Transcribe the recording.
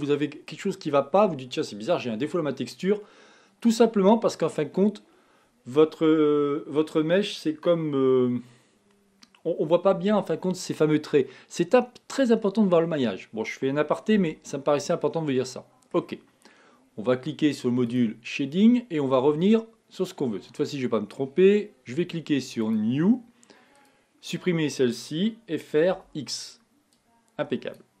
Vous avez quelque chose qui ne va pas, vous dites tiens c'est bizarre, j'ai un défaut dans ma texture, tout simplement parce qu'en fin de compte, votre mèche c'est comme... on ne voit pas bien en fin de compte ces fameux traits. C'est très important de voir le maillage. Bon, je fais un aparté, mais ça me paraissait important de vous dire ça. Ok, on va cliquer sur le module Shading et on va revenir sur ce qu'on veut. Cette fois-ci, je ne vais pas me tromper. Je vais cliquer sur New, supprimer celle-ci et faire X. Impeccable.